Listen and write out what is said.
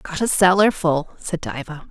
"Got a cellar full," said Diva.